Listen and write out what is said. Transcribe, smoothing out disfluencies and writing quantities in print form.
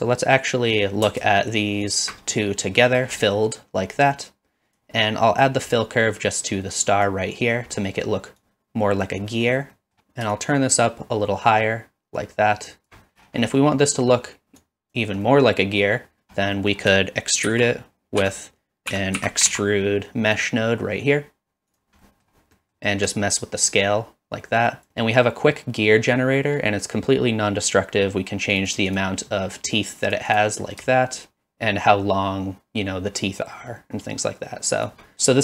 So let's actually look at these two together, filled like that. And I'll add the fill curve just to the star right here to make it look more like a gear. And I'll turn this up a little higher like that. And if we want this to look even more like a gear, then we could extrude it with an extrude mesh node right here and just mess with the scale like that. And we have a quick gear generator, and it's completely non-destructive. We can change the amount of teeth that it has like that, and how long, you know, the teeth are and things like that. So this